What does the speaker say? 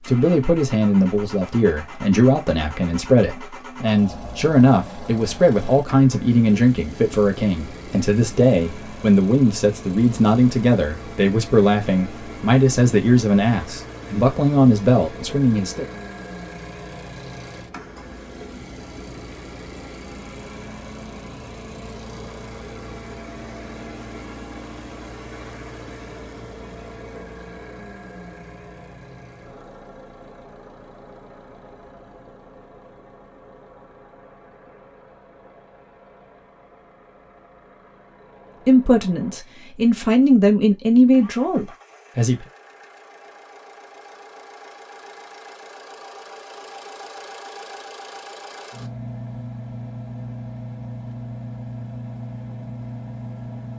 So Billy put his hand in the bull's left ear and drew out the napkin and spread it. And, sure enough, it was spread with all kinds of eating and drinking fit for a king. And to this day, when the wind sets the reeds nodding together, they whisper laughing, "Midas has the ears of an ass," buckling on his belt and swinging his stick. Impertinence in finding them in any way droll. As he